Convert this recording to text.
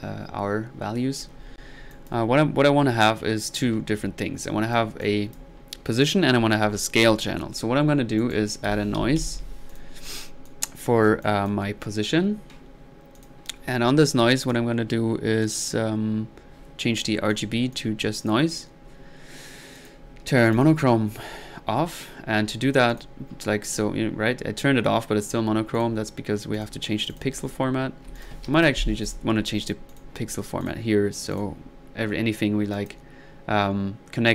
our values. What I want to have is two different things. I want to have a position and I want to have a scale channel. So what I'm going to do is add a noise for my position, and on this noise what I'm going to do is change the RGB to just noise, turn monochrome off, and to do that, like so, right, I turned it off but it's still monochrome. That's because we have to change the pixel format. We might actually just want to change the pixel format here, so anything we like connect